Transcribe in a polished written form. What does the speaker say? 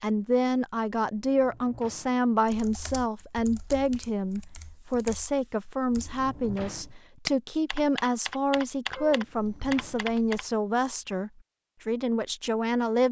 And then I got dear Uncle Sam by himself and begged him, for the sake of Firm's happiness, to keep him as far as he could from Pennsylvania Sylvester, street in which Joanna lived